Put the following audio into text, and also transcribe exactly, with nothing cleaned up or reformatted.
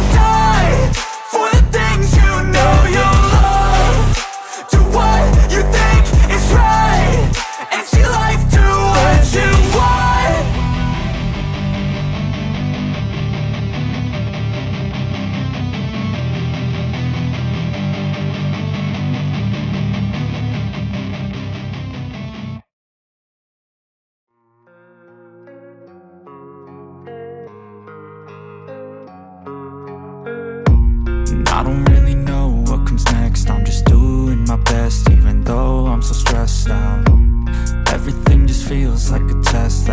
Die for the things you know you love. Do what you think is right, and see life do what you want. I don't really know what comes next, I'm just doing my best, even though I'm so stressed out. Everything just feels like a test.